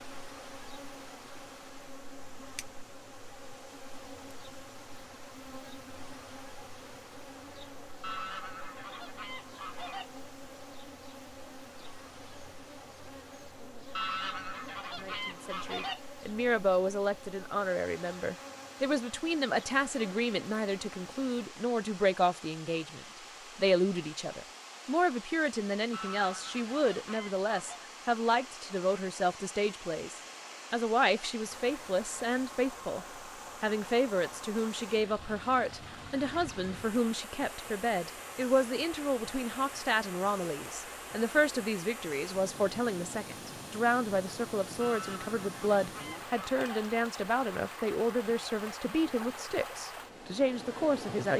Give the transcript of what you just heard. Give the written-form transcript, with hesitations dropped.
And Mirabeau was elected an honorary member. There was between them a tacit agreement neither to conclude nor to break off the engagement. They eluded each other. More of a Puritan than anything else, she would, nevertheless, have liked to devote herself to stage plays. As a wife, she was faithless and faithful, having favourites to whom she gave up her heart, and a husband for whom she kept her bed. It was the interval between Hochstadt and Romilly's, and the first of these victories was foretelling the second. Drowned by the circle of swords and covered with blood, had turned and danced about enough, they ordered their servants to beat him with sticks, to change the course of his